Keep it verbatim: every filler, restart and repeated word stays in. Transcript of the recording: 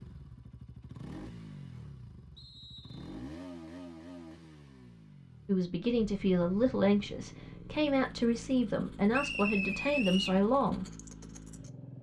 who was beginning to feel a little anxious, came out to receive them and asked what had detained them so long.